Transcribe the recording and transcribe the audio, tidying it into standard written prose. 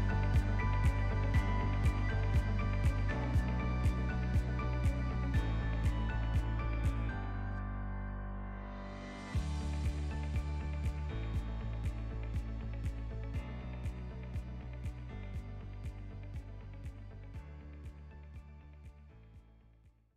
(no speech)